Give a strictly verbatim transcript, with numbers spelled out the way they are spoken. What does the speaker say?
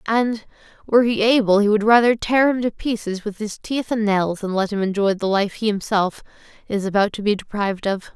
and, were he able, he would rather tear him to pieces with his teeth and nails than let him enjoy the life he himself is about to be deprived of.